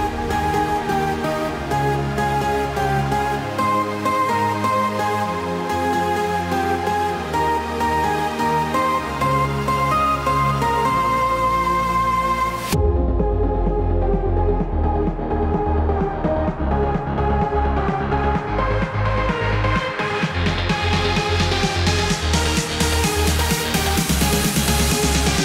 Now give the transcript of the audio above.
(no speech)